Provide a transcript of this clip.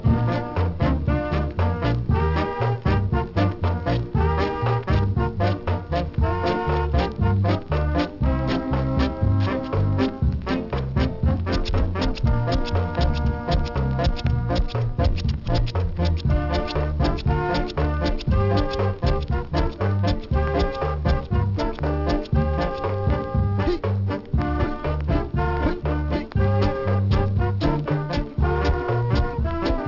(no speech)